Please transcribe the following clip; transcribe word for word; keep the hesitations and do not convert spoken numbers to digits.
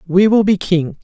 We will be king